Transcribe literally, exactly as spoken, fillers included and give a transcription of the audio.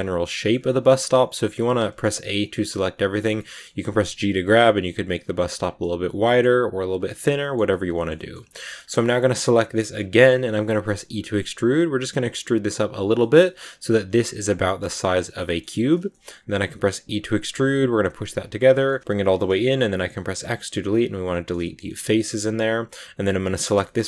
general shape of the bus stop. So if you want to press A to select everything, you can press G to grab, and you could make the bus stop a little bit wider or a little bit thinner, whatever you want to do. So I'm now going to select this again, and I'm going to press E to extrude. We're just going to extrude this up a little bit so that this is about the size of a cube. And then I can press E to extrude. We're going to push that together, bring it all the way in, and then I can press X to delete, and we want to delete the faces in there. And then I'm going to select this